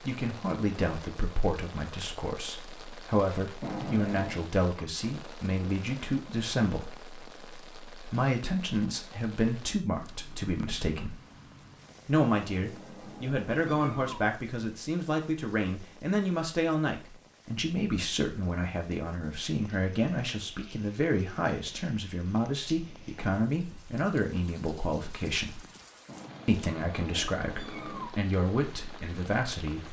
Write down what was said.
You can hardly doubt the purport of my discourse. However, your natural delicacy may lead you to dissemble. My attentions have been too marked to be mistaken." "No, my dear, you had better go on horseback, because it seems likely to rain, and then you must stay all night." "And you may be certain when I have the honour of seeing her again I shall speak in the very highest terms of your modesty, economy, and other amiable qualification. Anything I can describe, and your wit and vivacity